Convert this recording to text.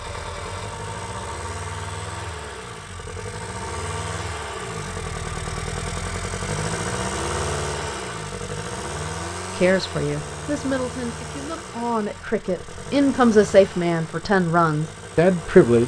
Cares for you. Miss Middleton, if you look on at cricket, in comes a safe man for 10 runs. Sad privilege.